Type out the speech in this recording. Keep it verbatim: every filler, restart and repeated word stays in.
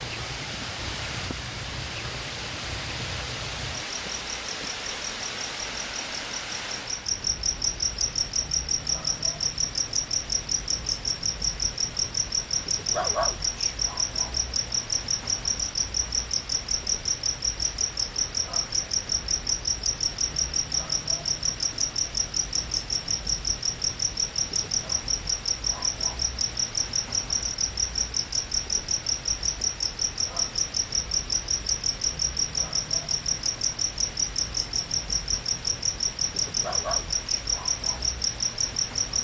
Wow, wow.